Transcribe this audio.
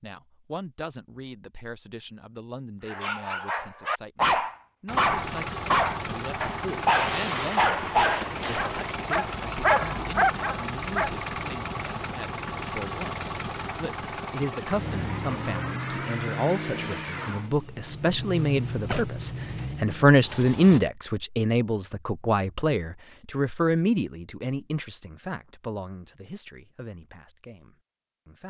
Now, one doesn't read the Paris edition of the London Daily Mail with tense excitement. Not precisely. We left the food and London with such taste for once slip. It is the custom in some families to enter all such records in a book especially made for the purpose, and furnished with an index which enables the Kokwai player to refer immediately to any interesting fact belonging to the history of any past game.